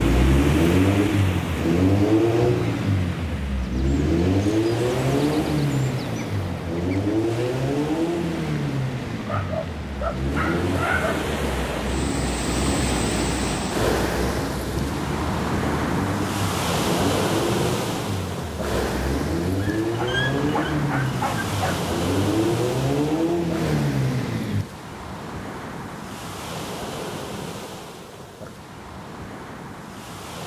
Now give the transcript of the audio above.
(no speech)